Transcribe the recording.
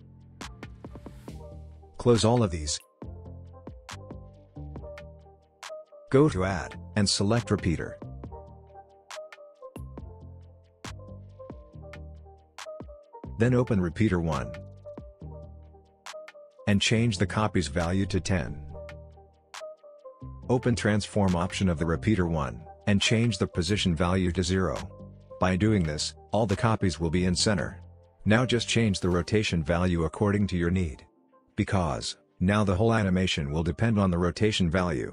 Close all of these. Go to Add, and select Repeater. Then open Repeater 1. And change the copies value to 10. Open Transform option of the Repeater 1, and change the position value to 0. By doing this, all the copies will be in center. Now just change the rotation value according to your need. Because, now the whole animation will depend on the rotation value.